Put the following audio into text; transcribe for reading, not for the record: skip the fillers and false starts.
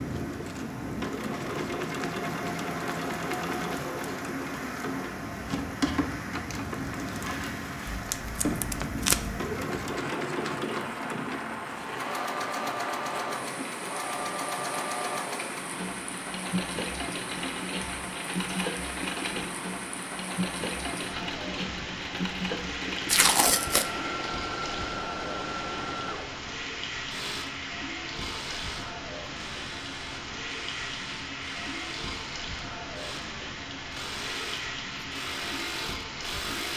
(no speech)